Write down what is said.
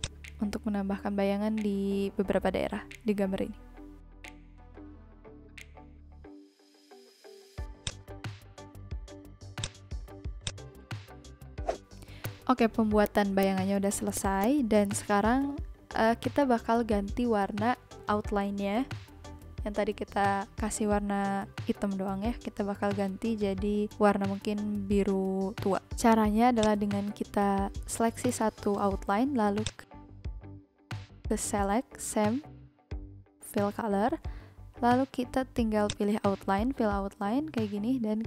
untuk menambahkan bayangan di beberapa daerah di gambar ini. Oke, pembuatan bayangannya udah selesai, dan sekarang kita bakal ganti warna outline-nya. Yang tadi kita kasih warna hitam doang ya, kita bakal ganti jadi warna mungkin biru tua. Caranya adalah dengan kita seleksi satu outline, lalu ke select, same, fill color, lalu kita tinggal pilih outline, fill outline kayak gini, dan